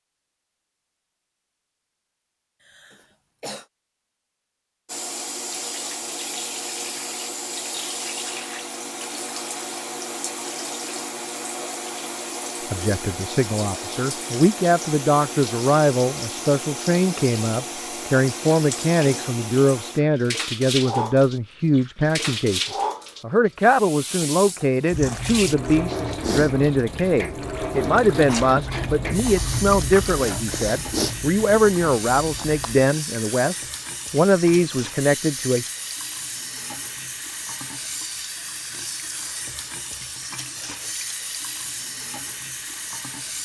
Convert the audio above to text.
objected the signal officer. A week after the doctor's arrival, a special train came up, carrying 4 mechanics from the Bureau of Standards, together with a dozen huge packing cases. A herd of cattle was soon located, and 2 of the beasts driven into the cave. It might have been musk, but to me it smelled differently, he said. Were you ever near a rattlesnake den in the West? One of these was connected to a